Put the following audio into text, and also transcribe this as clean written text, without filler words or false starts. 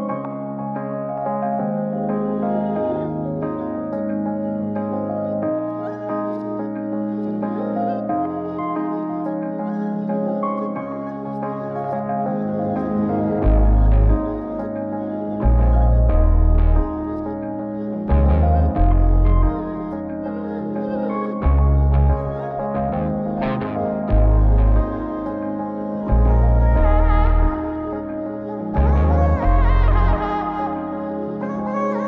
(no speech)